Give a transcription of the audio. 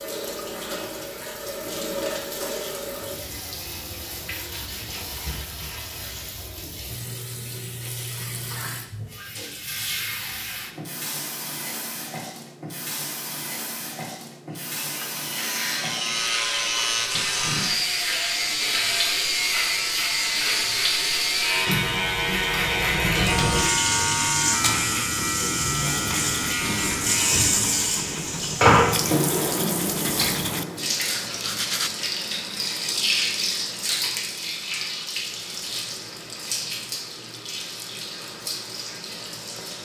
(no speech)